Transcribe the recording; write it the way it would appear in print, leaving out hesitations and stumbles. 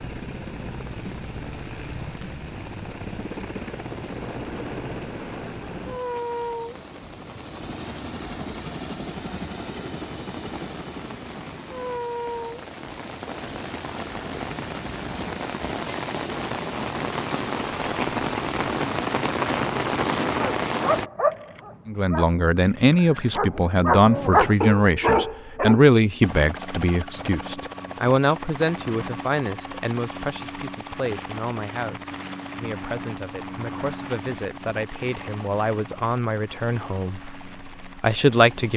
England longer than any of his people had done for 3 generations, and really he begged to be excused. I will now present you with the finest and most precious piece of plate in all my house, me a present of it in the course of a visit that I paid him while I was on my return home. I should like to